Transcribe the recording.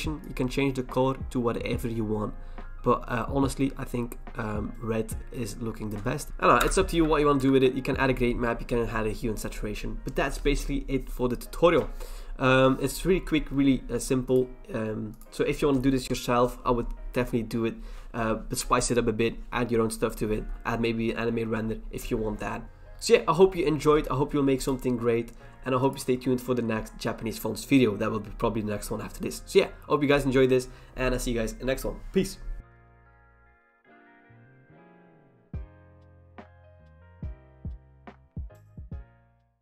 You can change the color to whatever you want, but honestly I think red is looking the best. I don't know, it's up to you what you want to do with it. You can add a gradient map, you can add a hue and saturation, but that's basically it for the tutorial. It's really quick, really simple, so if you want to do this yourself, I would definitely do it, but spice it up a bit, add your own stuff to it, add maybe an animated render if you want that. So yeah, I hope you enjoyed, I hope you'll make something great, and I hope you stay tuned for the next Japanese fonts video. That will be probably the next one after this. So yeah, I hope you guys enjoyed this, and I'll see you guys in the next one. Peace!